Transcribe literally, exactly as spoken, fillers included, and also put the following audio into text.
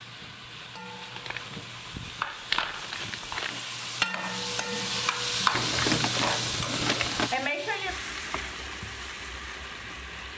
And make sure you